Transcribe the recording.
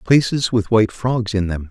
places with white frogs in them.